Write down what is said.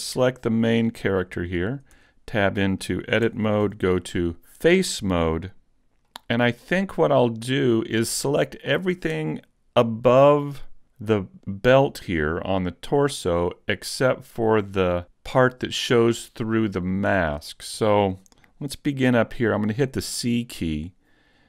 select the main character here, tab into edit mode, go to face mode, and I think what I'll do is select everything above the belt here on the torso except for the part that shows through the mask. So let's begin up here. I'm going to hit the C key